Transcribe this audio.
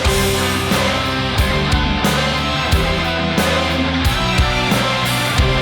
(no speech)